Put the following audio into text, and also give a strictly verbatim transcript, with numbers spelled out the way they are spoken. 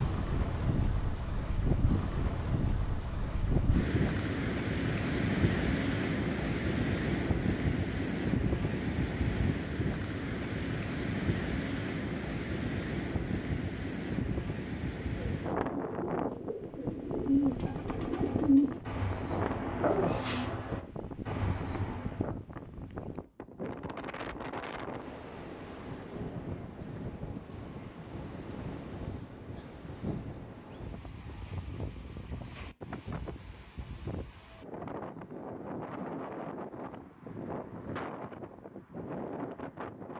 (no speech)